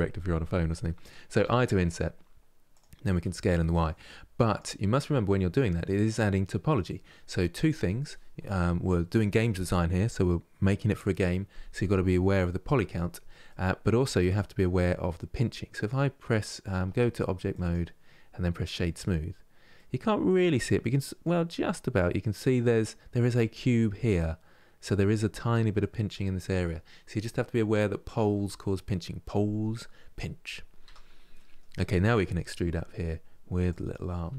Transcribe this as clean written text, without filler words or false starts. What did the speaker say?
if you're on a phone or something. So I to inset, then we can scale in the Y. But you must remember when you're doing that, it is adding topology. So two things, we're doing game design here, so we're making it for a game, so you've got to be aware of the poly count, but also you have to be aware of the pinching. So if I press, go to object mode, and then press shade smooth, you can't really see it, but you can, well, just about, you can see there is a cube here. So there is a tiny bit of pinching in this area. So you just have to be aware that poles cause pinching. Poles pinch. Okay, now we can extrude up here with little arms.